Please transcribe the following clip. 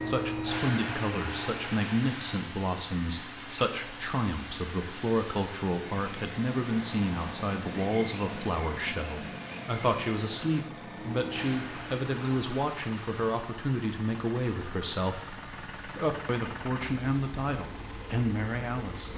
Such splendid colours, such magnificent blossoms, such triumphs of the floricultural art had never been seen outside the walls of a flower show. I thought she was asleep, but she evidently was watching for her opportunity to make away with herself. Oh, by the fortune and the title, and Mary Alice.